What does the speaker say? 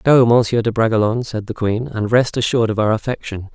"Oh, Monsieur de Bragelonne," said the queen, "and rest assured of our affection.